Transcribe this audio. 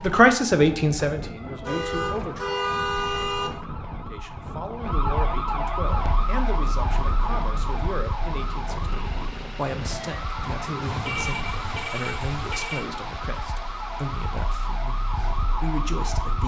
The crisis of 1817 was due to overtrading following the War of 1812 and the resumption of commerce with Europe in 1816. By a mistake, the artillery had been sent and remained exposed on the crest only about 3 minutes. We rejoiced at the